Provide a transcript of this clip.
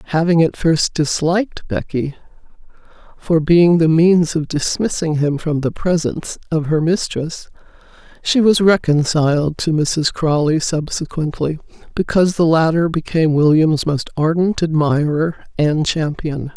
having at first disliked Becky for being the means of dismissing him from the presence of her mistress, she was reconciled to Mrs. Crawley subsequently, because the latter became William's most ardent admirer and champion.